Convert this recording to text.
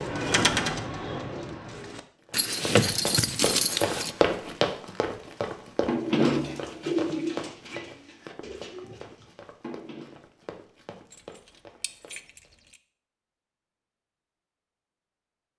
(no speech)